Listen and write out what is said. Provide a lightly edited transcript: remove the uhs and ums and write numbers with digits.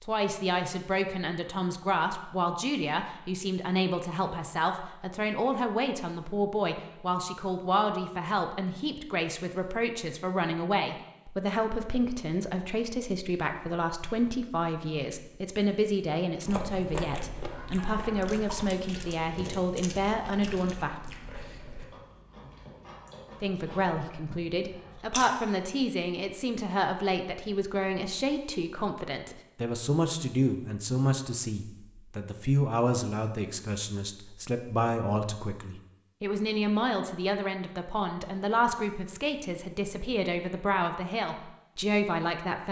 Twice the ice had broken under Tom's grasp, while Julia, who seemed unable to help herself, had thrown all her weight on the poor boy, while she called wildly for help and heaped Grace with reproaches for running away. With the help of Pinkerton's, I've traced his history back for the last 25 years. It's been a busy day and it's not over yet. And puffing a ring of smoke into the air, he told in bare, unadorned fashion. Thing for Grell, he concluded. Apart from the teasing, it seemed to her of late that he was growing a shade too confident. There was so much to do and so much to see that the few hours allowed the excursionists slipped by all too quickly. It was nearly a mile to the other end of the pond, and the last group of skaters had disappeared over the brow of the hill. Jove, I like that